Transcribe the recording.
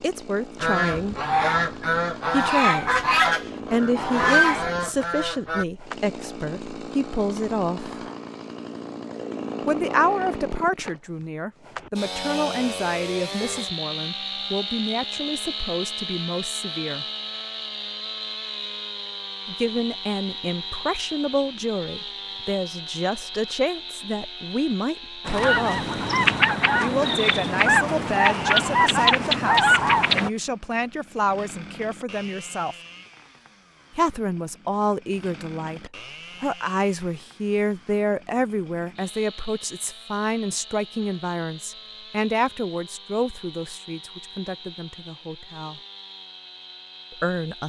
It's worth trying. He tries, and if he is sufficiently expert, he pulls it off. When the hour of departure drew near, the maternal anxiety of Mrs. Morland will be naturally supposed to be most severe. Given an impressionable jury, there's just a chance that we might pull it off. We will dig a nice little bed just at the side of the house, and you shall plant your flowers and care for them yourself. Catherine was all eager delight. Her eyes were here, there, everywhere as they approached its fine and striking environs, and afterwards drove through those streets which conducted them to the hotel. Earn a